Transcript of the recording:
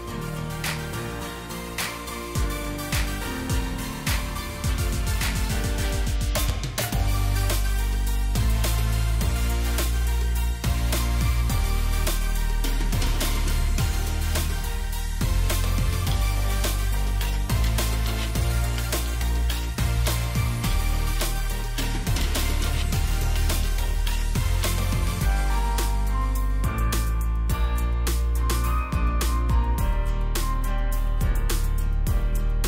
(no speech)